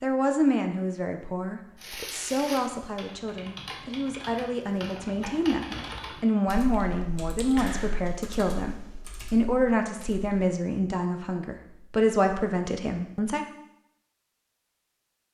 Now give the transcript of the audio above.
There was a man who was very poor, but so well supplied with children that he was utterly unable to maintain them, and one morning more than once prepared to kill them, in order not to see their misery in dying of hunger. But his wife prevented him. One sec.